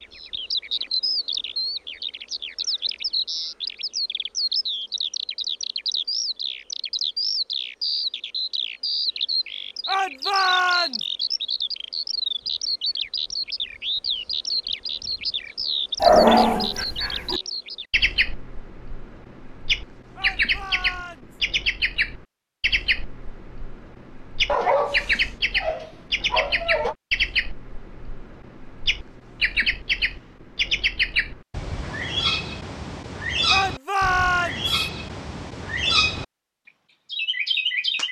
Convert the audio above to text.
Advance!